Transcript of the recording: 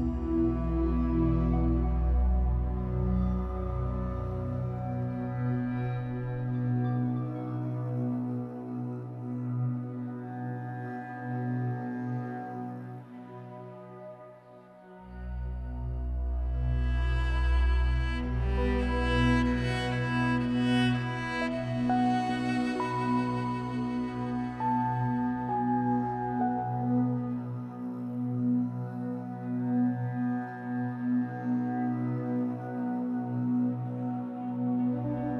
(no speech)